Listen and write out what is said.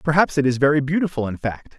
Perhaps it is very beautiful, in fact.